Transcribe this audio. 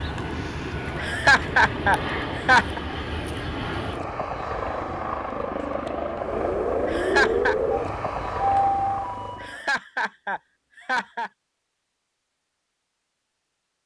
(no speech)